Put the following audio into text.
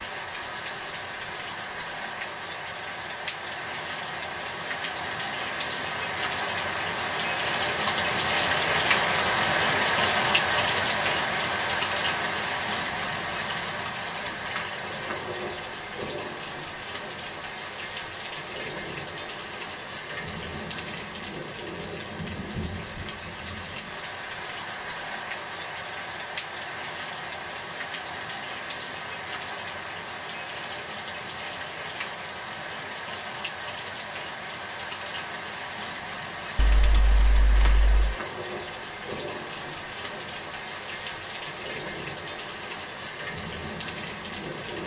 (no speech)